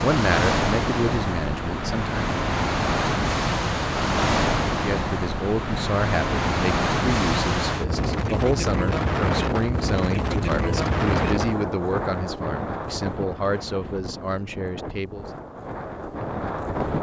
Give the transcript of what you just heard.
One matter connected with his management sometime with his old hussar habit of making free use of his fists. The whole summer, from spring sowing to harvest, he was busy with the work on his farm. Simple, hard sofas, armchairs, tables.